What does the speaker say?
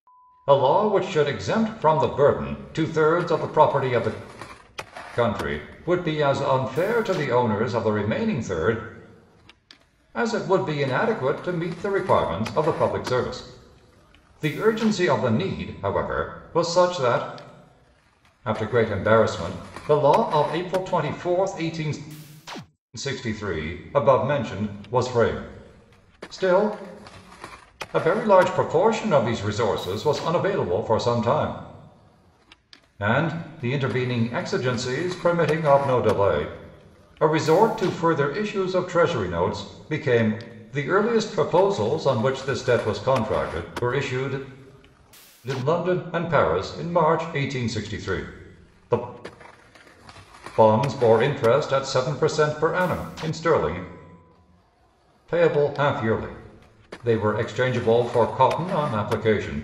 A law which should exempt from the burden 2/3 of the property of the country would be as unfair to the owners of the remaining third as it would be inadequate to meet the requirements of the public service. The urgency of the need, however, was such that, after great embarrassment, the law of April 24th, 1863, above mentioned, was framed. Still, a very large proportion of these resources was unavailable for some time, and, the intervening exigencies permitting of no delay, a resort to further issues of Treasury notes became. The earliest proposals on which this debt was contracted were issued in London and Paris in March 1863. The bonds bore interest at 7% per annum in sterling, payable half-yearly. They were exchangeable for cotton on application,